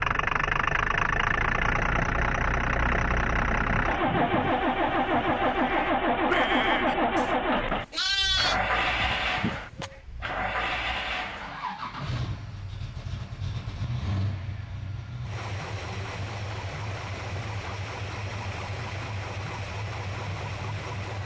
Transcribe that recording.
(no speech)